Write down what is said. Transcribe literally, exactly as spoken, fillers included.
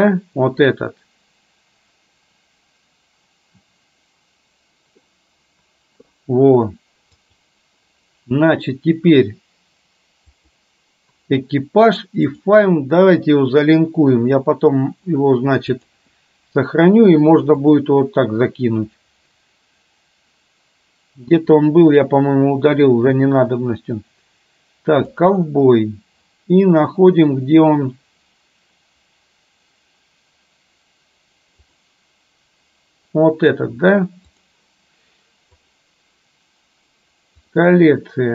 вот этот. Вот. Значит, теперь экипаж и файл. Давайте его залинкуем. Я потом его, значит, сохраню, и можно будет вот так закинуть. Где-то он был, я, по-моему, удалил за ненадобностью. Так, ковбой. И находим, где он. Вот этот, да? Коллекция.